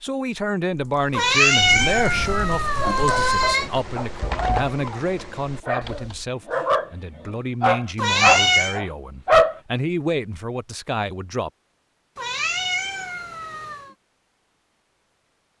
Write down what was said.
So we turned into Barney Kiernan, and there, sure enough, Multisix, up in the corner, having a great confab with himself and that bloody mangy mongrel Gary Owen. And he waiting for what the sky would drop.